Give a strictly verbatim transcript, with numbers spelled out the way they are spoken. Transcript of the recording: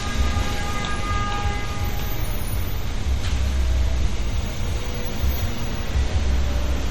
(no speech)